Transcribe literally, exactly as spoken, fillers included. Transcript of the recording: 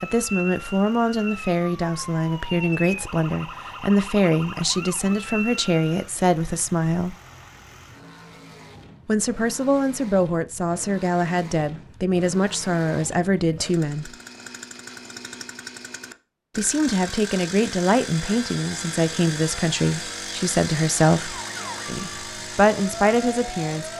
At this moment, Florimond and the fairy Douceline appeared in great splendor, and the fairy, as she descended from her chariot, said with a smile, "When Sir Percival and Sir Bohort saw Sir Galahad dead, they made as much sorrow as ever did two men. They seem to have taken a great delight in painting me since I came to this country," she said to herself. But in spite of his appearance,